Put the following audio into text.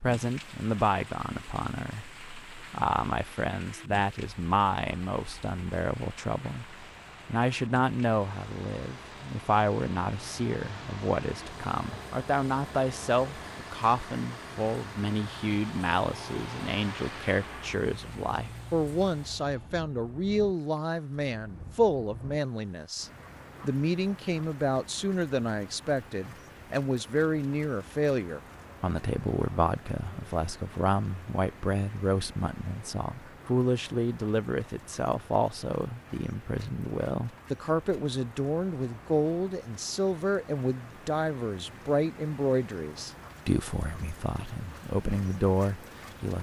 present and the bygone upon her. Ah, my friends, that is my most unbearable trouble, and I should not know how to live if I were not a seer of what is to come. Art thou not thyself a coffin full of many-hued malices and angel caricatures of life? For once I have found a real live man, full of manliness. The meeting came about sooner than I expected, and was very near a failure. On the table were vodka, a flask of rum, white bread, roast mutton, and salt. Foolishly delivereth itself also the imprisoned will. The carpet was adorned with gold and silver and with divers bright embroideries. Do for him, he thought, and opening the door, he let